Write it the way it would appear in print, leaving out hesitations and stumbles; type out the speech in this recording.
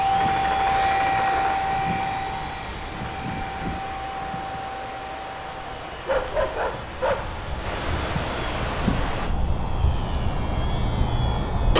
(no speech)